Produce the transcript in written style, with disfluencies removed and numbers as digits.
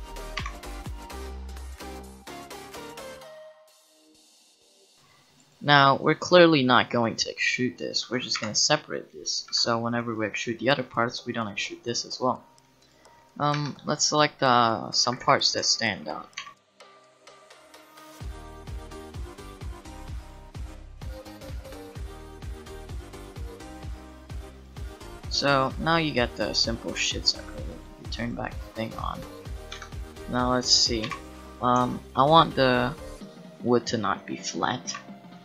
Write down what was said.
Now, we're clearly not going to extrude this, we're just going to separate this, so whenever we extrude the other parts, we don't extrude this as well. Let's select some parts that stand out. So, now you get the simple shit separated. You turn back the thing on. Now let's see. I want the wood to not be flat.